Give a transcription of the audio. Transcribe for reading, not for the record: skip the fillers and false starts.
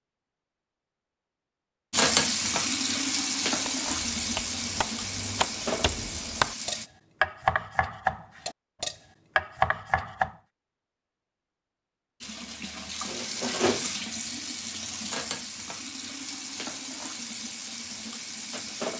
(no speech)